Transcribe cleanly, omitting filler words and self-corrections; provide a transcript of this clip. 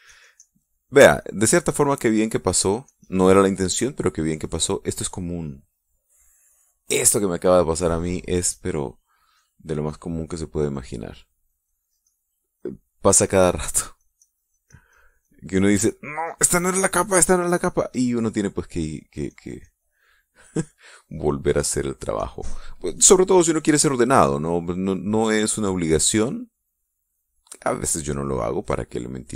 Vea, de cierta forma qué bien que pasó. No era la intención, pero qué bien que pasó. Esto es común. Esto que me acaba de pasar a mí es, pero, de lo más común que se puede imaginar. Pasa cada rato. Que uno dice, no, esta no es la capa, esta no es la capa. Y uno tiene pues que volver a hacer el trabajo. Sobre todo si uno quiere ser ordenado, ¿no? No es una obligación. A veces yo no lo hago, ¿para qué le mentir?